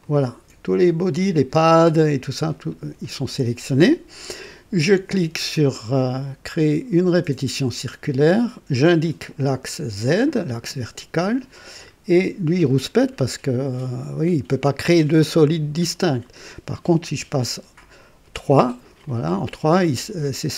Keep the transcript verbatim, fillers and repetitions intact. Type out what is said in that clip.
Voilà, tous les bodies, les pads et tout ça, tout, ils sont sélectionnés. Je clique sur euh, créer une répétition circulaire, j'indique l'axe Z, l'axe vertical, et lui il rouspète parce que euh, oui, il ne peut pas créer deux solides distincts. Par contre, si je passe trois, voilà, en trois, c'est